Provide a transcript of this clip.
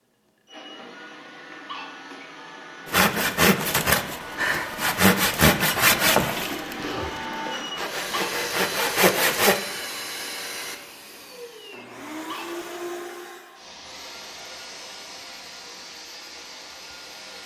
(no speech)